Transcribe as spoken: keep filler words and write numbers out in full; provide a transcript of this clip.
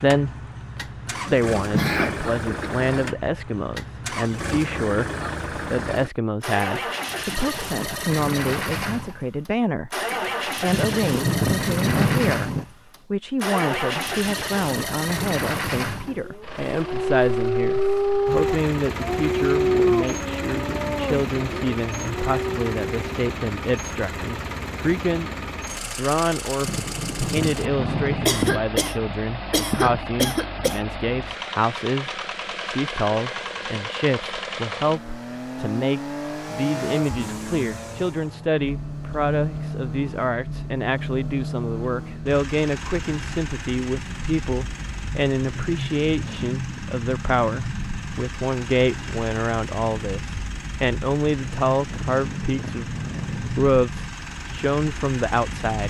Then they wanted was this land of the Eskimos, and the seashore that the Eskimos had. The Pope sent to Normandy a consecrated banner, and a ring containing a hair, which he warranted to have grown on the head of Saint Peter. And emphasizing here, hoping that the future will make sure that the children see them, and possibly that the state them instructions. Frequent drawn or painted illustrations by the children of costumes, landscapes, houses, sea stalls, and ships will help to make these images clear. Children study products of these arts and actually do some of the work. They'll gain a quickened sympathy with people and an appreciation of their power. With one gate went around all this, and only the tall carved peaks of roofs shone from the outside.